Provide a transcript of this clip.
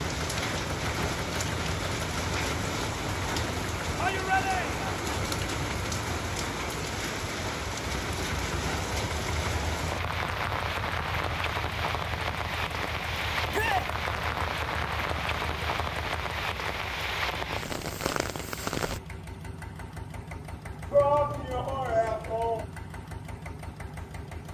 Are you ready? Drop your heart, asshole.